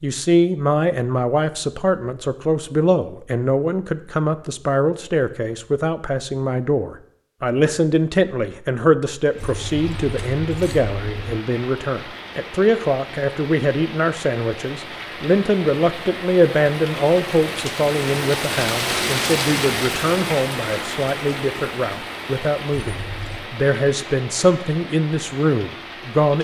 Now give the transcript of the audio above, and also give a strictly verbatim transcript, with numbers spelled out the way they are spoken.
You see, my and my wife's apartments are close below, and no one could come up the spiral staircase without passing my door. I listened intently and heard the step proceed to the end of the gallery and then return. At three o'clock, after we had eaten our sandwiches, Linton reluctantly abandoned all hopes of falling in with the hound and said we would return home by a slightly different route, without moving. There has been something in this room, gone